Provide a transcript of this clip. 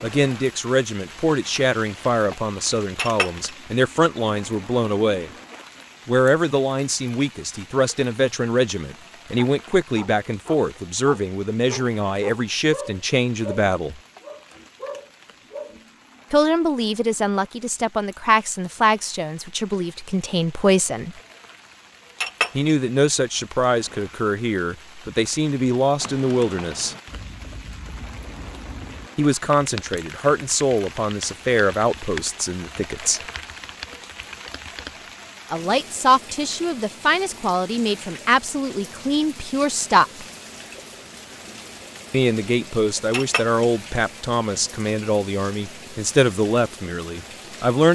Again Dick's regiment poured its shattering fire upon the Southern columns, and their front lines were blown away. Wherever the line seemed weakest, he thrust in a veteran regiment, and he went quickly back and forth, observing with a measuring eye every shift and change of the battle. Children believe it is unlucky to step on the cracks in the flagstones, which are believed to contain poison. He knew that no such surprise could occur here, but they seemed to be lost in the wilderness. He was concentrated, heart and soul, upon this affair of outposts in the thickets. A light, soft tissue of the finest quality made from absolutely clean, pure stock. Me and the gatepost, I wish that our old Pap Thomas commanded all the army, instead of the left merely. I've learned